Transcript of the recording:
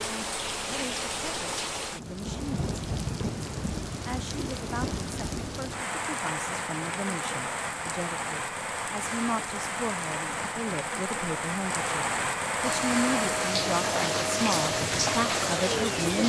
What is the purpose of the machine? As she was about to accept the first of the devices from the Venetian, gently, as he mopped his forehead and upper lip with a paper handkerchief, which he immediately dropped into a small, fat-covered opening in